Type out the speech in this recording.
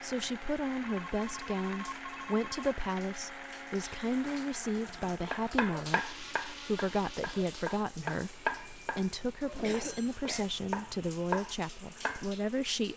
So she put on her best gown, went to the palace, was kindly received by the happy monarch, who forgot that he had forgotten her, and took her place in the procession to the royal chapel. Whatever she